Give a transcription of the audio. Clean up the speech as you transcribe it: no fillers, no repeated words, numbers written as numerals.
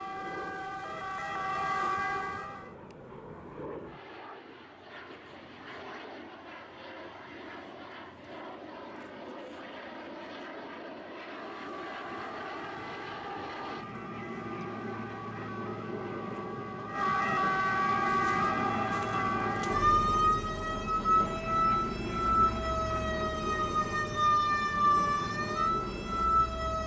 (no speech)